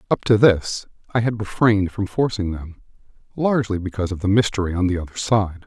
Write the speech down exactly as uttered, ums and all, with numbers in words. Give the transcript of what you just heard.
Up to this, I had refrained from forcing them, largely because of the mystery on the other side.